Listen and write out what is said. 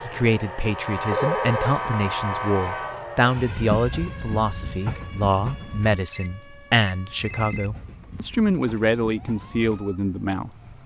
He created patriotism and taught the nation's war, founded theology, philosophy, law, medicine, and Chicago. Instrument was readily concealed within the mouth.